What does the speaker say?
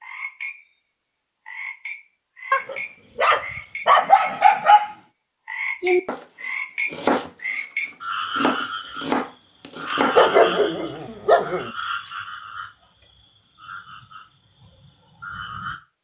(no speech)